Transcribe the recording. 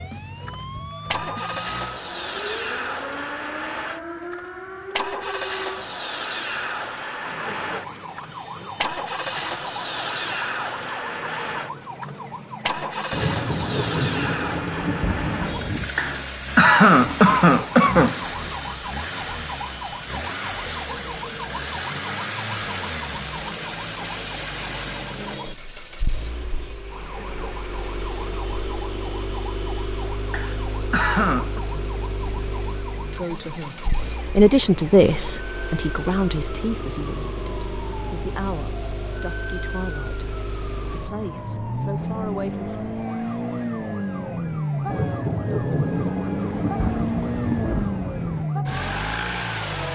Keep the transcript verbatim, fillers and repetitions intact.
In addition to this, and he ground his teeth as he remembered it, was the hour, dusky twilight, the place so far away from home.